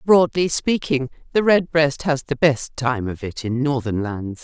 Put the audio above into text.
Broadly speaking, the redbreast has the best time of it in northern lands.